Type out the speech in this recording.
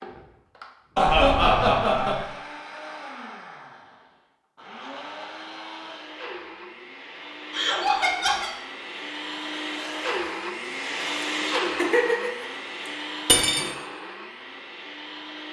(no speech)